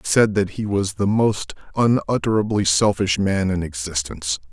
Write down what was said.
said that he was the most unutterably selfish man in existence.